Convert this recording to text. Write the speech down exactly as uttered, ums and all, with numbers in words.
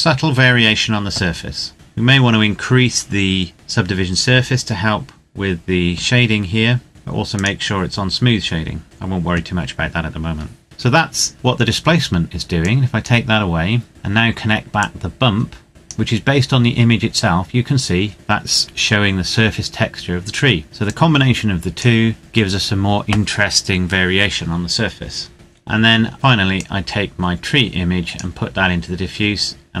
subtle variation on the surface. We may want to increase the subdivision surface to help with the shading here, but also make sure it's on smooth shading. I won't worry too much about that at the moment. So that's what the displacement is doing. If I take that away and now connect back the bump, which is based on the image itself, you can see that's showing the surface texture of the tree. So the combination of the two gives us a more interesting variation on the surface. And then finally I take my tree image and put that into the diffuse, and